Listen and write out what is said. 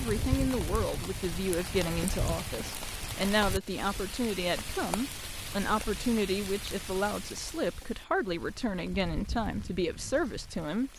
everything in the world with the view of getting into office. And now that the opportunity had come, an opportunity which, if allowed to slip, could hardly return again in time to be of service to him,